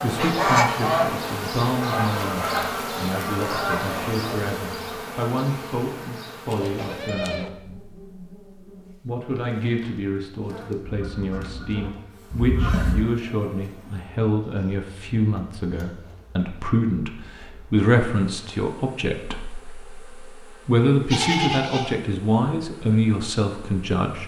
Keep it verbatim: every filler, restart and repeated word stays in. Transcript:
The sweet friendship is balm in my mouth, and I've looked at my shade forever, by one potent folly after another. What would I give to be restored to the place in your esteem, which, you assured me, I held only a few months ago, and prudent, with reference to your object? Whether the pursuit of that object is wise, only yourself can judge.